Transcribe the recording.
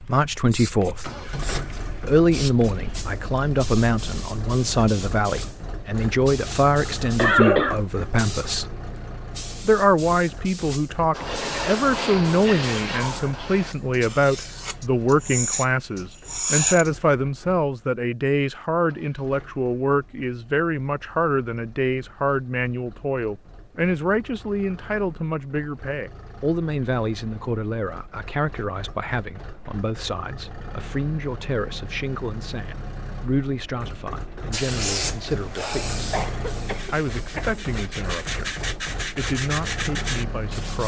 March 24th. Early in the morning, I climbed up a mountain on one side of the valley and enjoyed a far extended view over the pampas. There are wise people who talk ever so knowingly and complacently about the working classes and satisfy themselves that a day's hard intellectual work is very much harder than a day's hard manual toil and is righteously entitled to much bigger pay. All the main valleys in the Cordillera are characterized by having, on both sides, a fringe or terrace of shingle and sand, rudely stratified and generally of considerable thickness. I was expecting this interruption. It did not take me by surprise.